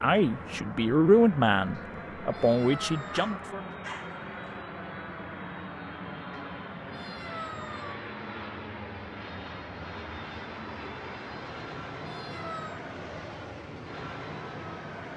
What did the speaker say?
I should be a ruined man, upon which he jumped from...